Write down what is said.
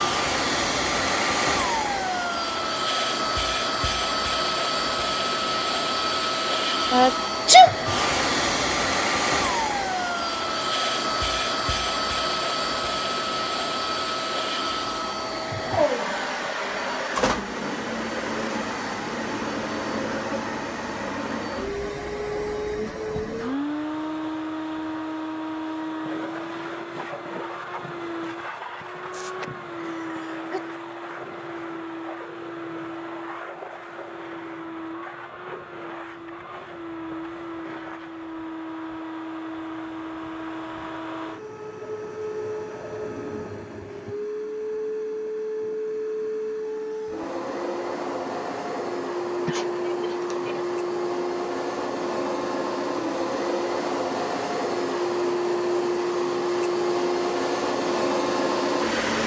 Achoo!